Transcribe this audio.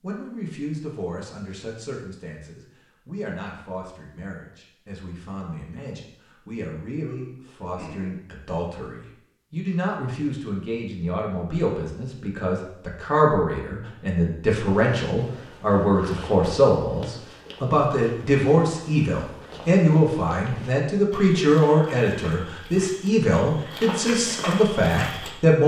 When we refuse divorce under such circumstances, we are not fostering marriage, as we fondly imagine. We are really fostering adultery. You do not refuse to engage in the automobile business because the carburetor and the differential are words of 4 syllables about the divorce evil. And you will find that to the preacher or editor, this evil consists of the fact that